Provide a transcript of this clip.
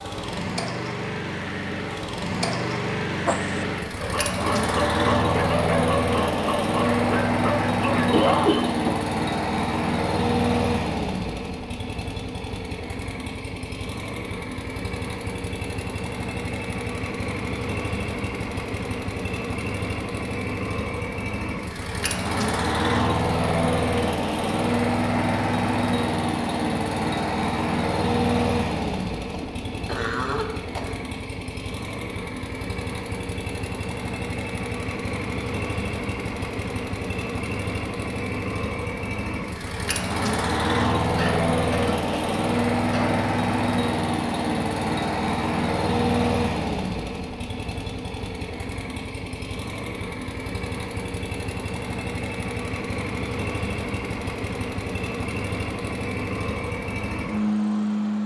(no speech)